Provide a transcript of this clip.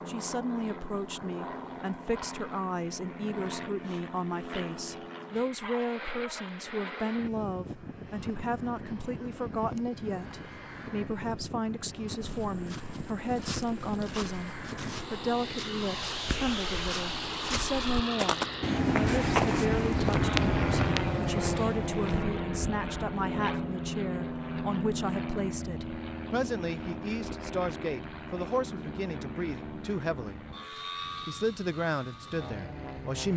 She suddenly approached me, and fixed her eyes in eager scrutiny on my face. Those rare persons who have been in love, and who have not completely forgotten it yet, may perhaps find excuses for me. Her head sunk on her bosom, her delicate lips trembled a little. She said no more. My lips had barely touched hers, when she started to her feet and snatched up my hat from the chair on which I had placed it. Presently he eased Starr's gait, for the horse was beginning to breathe too heavily. He slid to the ground and stood there, while she